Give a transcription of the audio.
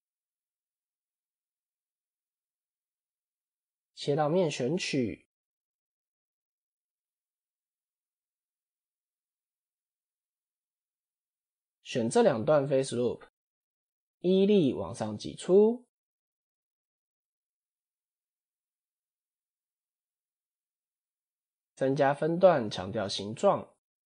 切到面选取，选这两段 face loop， 依力往上挤出，增加分段，强调形状。